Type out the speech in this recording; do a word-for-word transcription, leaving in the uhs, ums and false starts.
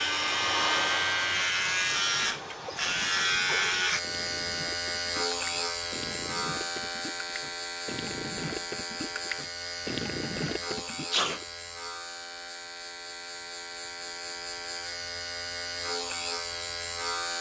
(no speech)